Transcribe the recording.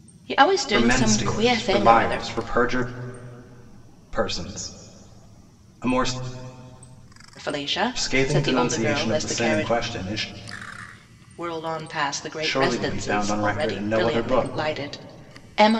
You're always doing some queer thing. For liars, for perjured persons. A more Felicia, scathing denunciation of the sin in question is whirled on past the great surely to be found on record in no other book. Lighted. Emma